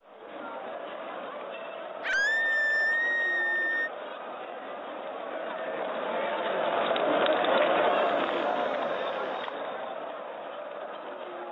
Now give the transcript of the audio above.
(no speech)